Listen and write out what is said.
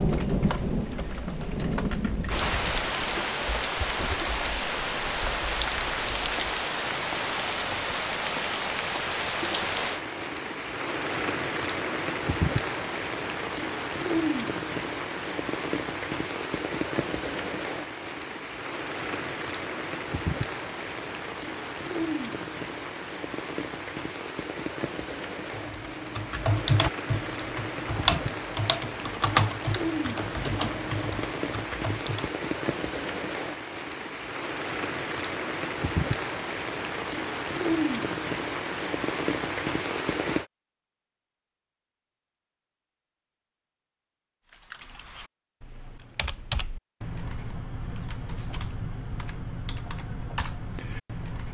(no speech)